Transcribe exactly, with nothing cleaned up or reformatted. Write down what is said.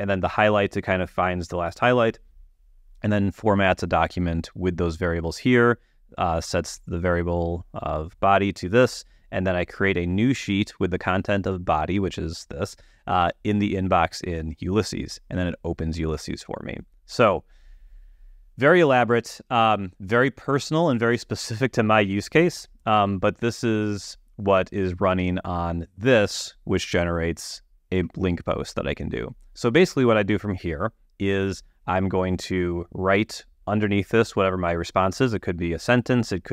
and then the highlights, it kind of finds the last highlight, and then formats a document with those variables here, uh, sets the variable of body to this, and then I create a new sheet with the content of body, which is this, uh, in the inbox in Ulysses, and then it opens Ulysses for me. So very elaborate, um, very personal, and very specific to my use case, um, but this is what is running on this, which generates a link post that I can do. So basically what I do from here is I'm going to write underneath this whatever my response is. It could be a sentence, it could